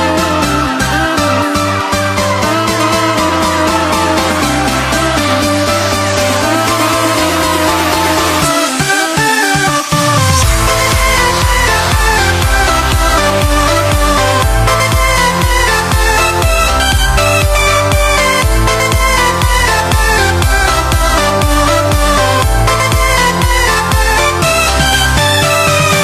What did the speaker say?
(no speech)